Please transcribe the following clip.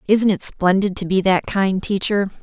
Isn't it splendid to be that kind teacher?